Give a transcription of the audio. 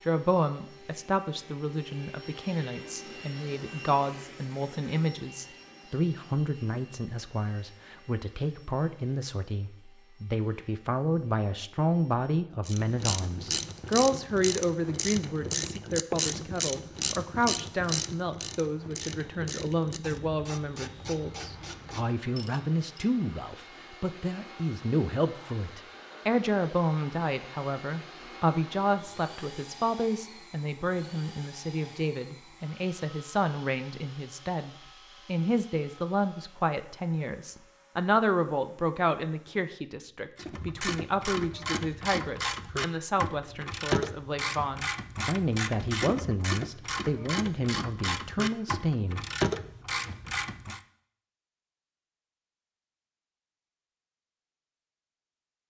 Jeroboam established the religion of the Canaanites and made gods and molten images. 300 knights and esquires were to take part in the sortie. They were to be followed by a strong body of men-at-arms. Girls hurried over the greensward to seek their father's cattle, or crouched down to milk those which had returned alone to their well-remembered folds. I feel ravenous too, Ralph, but there is no help for it. Ere Jeroboam died, however, Abijah slept with his fathers, and they buried him in the city of David, and Asa his son reigned in his stead. In his days the land was quiet 10 years. Another revolt broke out in the Kirchi district, between the upper reaches of the Tigris and the southwestern shores of Lake Van. Finding that he was in earnest, they warned him of the eternal stain.